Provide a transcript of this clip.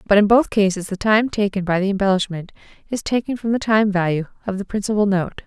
but in both cases the time taken by the embellishment is taken from the time value of the principal note.